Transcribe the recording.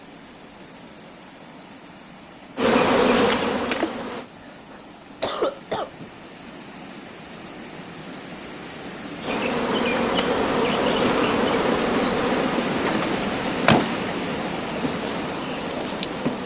(no speech)